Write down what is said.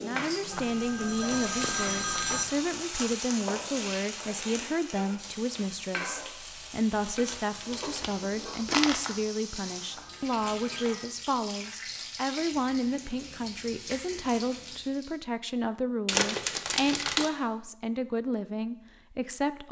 Not understanding the meaning of these words, the servant repeated them word for word as he had heard them to his mistress, and thus his theft was discovered, and he was severely punished. The law, which reads as follows: everyone in the Pink Country is entitled to the protection of the ruler and to a house and a good living, except